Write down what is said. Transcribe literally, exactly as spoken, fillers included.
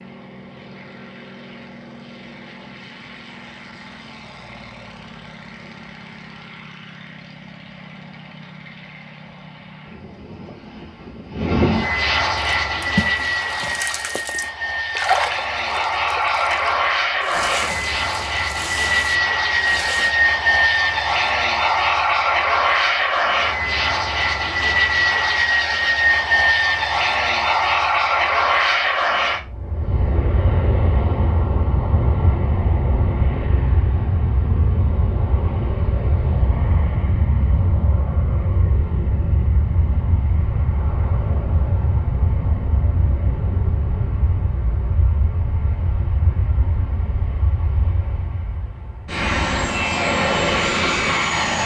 (no speech)